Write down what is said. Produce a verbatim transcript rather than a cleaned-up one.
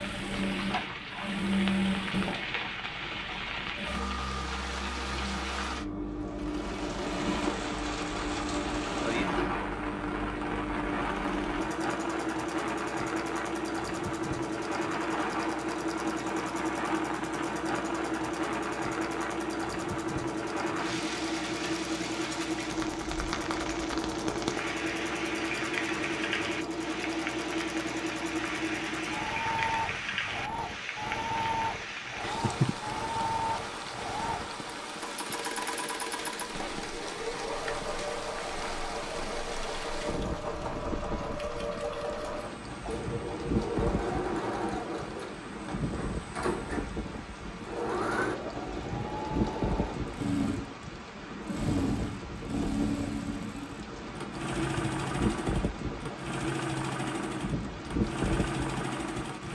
(no speech)